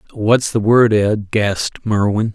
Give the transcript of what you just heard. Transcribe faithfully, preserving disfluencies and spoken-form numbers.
What's the word, Ed? Gasped Merwin.